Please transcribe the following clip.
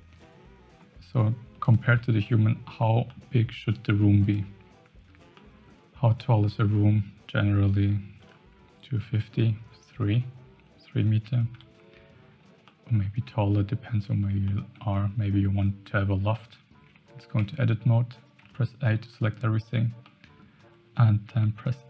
So compared to the human, how big should the room be? How tall is a room? Generally 250, 3 meter. Or maybe taller, depends on where you are. Maybe you want to have a loft. Let's go into edit mode, press A to select everything, and then press